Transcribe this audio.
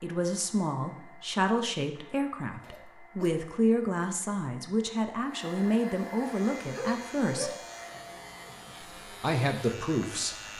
It was a small, shuttle-shaped aircraft with clear glass sides which had actually made them overlook it at first. I have the proofs.